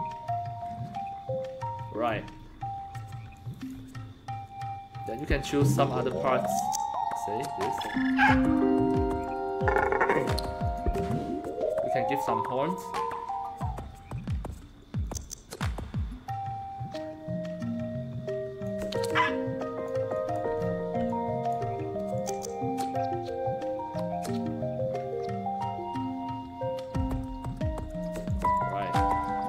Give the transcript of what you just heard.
Right. Then you can choose some other parts. Say this. You can give some horns.